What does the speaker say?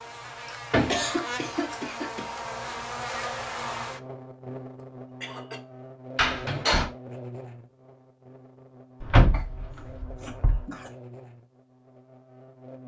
(no speech)